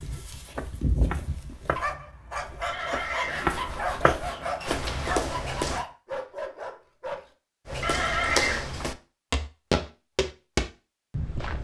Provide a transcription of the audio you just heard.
(no speech)